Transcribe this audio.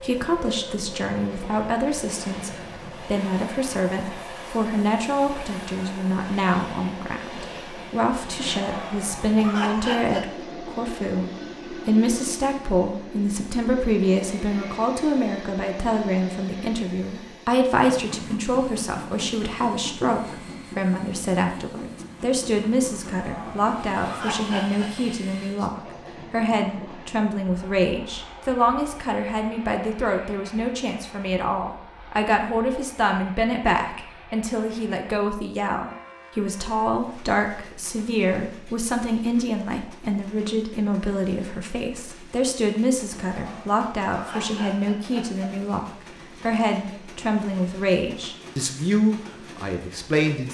She accomplished this journey without other assistance than that of her servant, for her natural protectors were not now on the ground. Ralph Touchett was spending the winter at Corfu, and Mrs. Stackpole, in the September previous, had been recalled to America by a telegram from the interviewer. "I advised her to control herself or she would have a stroke," grandmother said afterwards. There stood Mrs. Cutter, locked out, for she had no key to the new lock, her head trembling with rage. "So long as Cutter had me by the throat, there was no chance for me at all. I got hold of his thumb and bent it back until he let go with a yell." He was tall, dark, severe, with something Indian-like in the rigid immobility of her face. There stood Mrs. Cutter, locked out, for she had no key to the new lock, her head trembling with rage. "This view I have explained in